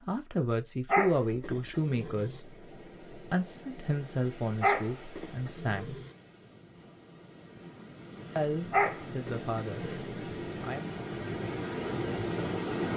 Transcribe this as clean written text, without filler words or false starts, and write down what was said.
Afterwards, he flew away to a shoemaker's, and set himself on his roof and sang. "Well," said the father, "I am sorry."